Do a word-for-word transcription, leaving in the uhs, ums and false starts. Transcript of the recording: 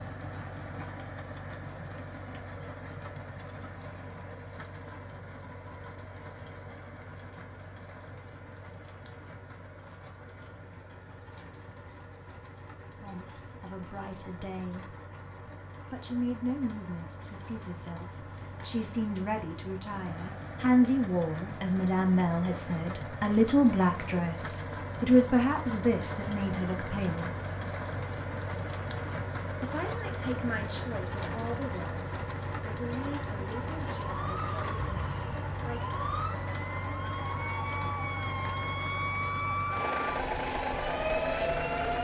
Promise of a brighter day. But she made no movement to seat herself. She seemed ready to retire. Pansy wore, as Madame Mel had said, a little black dress. It was perhaps this that made her look pale. If I might take my choice of all the world, I believe a little child very simple, like